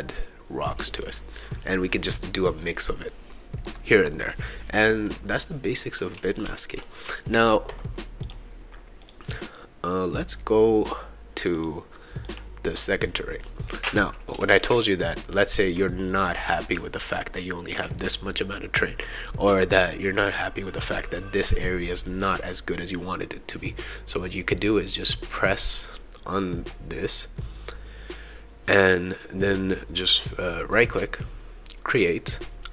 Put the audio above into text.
rocks to it, and we could just do a mix of it here and there. And that's the basics of bit masking. Now let's go to the second terrain. Now, when I told you that, let's say you're not happy with the fact that you only have this much amount of terrain, or that you're not happy with the fact that this area is not as good as you wanted it to be. So what you could do is just press on this and then just right click, create,